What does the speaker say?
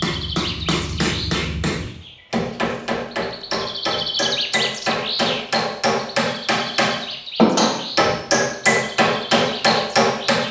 (no speech)